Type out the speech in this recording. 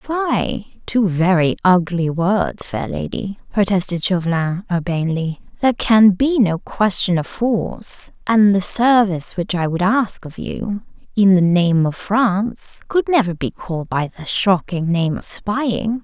"Fie, 2 very ugly words, fair lady," protested Chauvelin urbanely. "There can be no question of force, and the service which I would ask of you, in the name of France, could never be called by the shocking name of spying.